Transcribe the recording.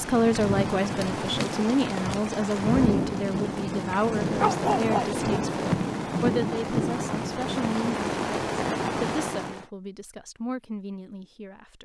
Colors are likewise beneficial to many animals as a warning to their would-be devourers that they are distasteful, or that they possess some special meaning. But this subject will be discussed more conveniently hereafter.